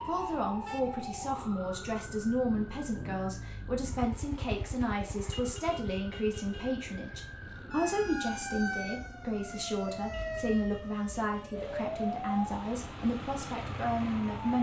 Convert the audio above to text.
Farther on, 4 pretty sophomores dressed as Norman peasant girls were dispensing cakes and ices to a steadily increasing patronage. "I was only jesting, dear," Grace assured her, seeing the look of anxiety that crept into Anne's eyes, and the prospect of earning enough money